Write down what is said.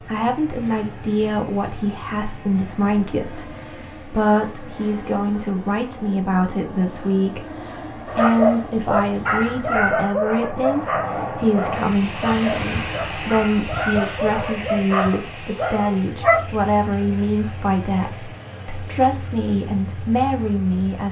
I haven't an idea what he has in his mind yet, but he's going to write me about it this week. And if I agree to whatever it is, he is coming Sunday. Then he has threatened me with the deluge, whatever he means by that. Dress me and marry me as